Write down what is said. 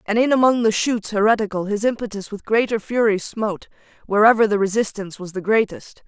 And in among the shoots heretical his impetus with greater fury smote, wherever the resistance was the greatest.